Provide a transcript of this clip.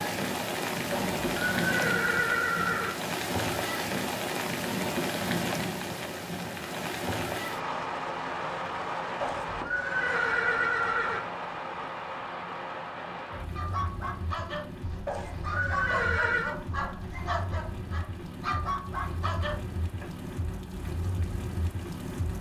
(no speech)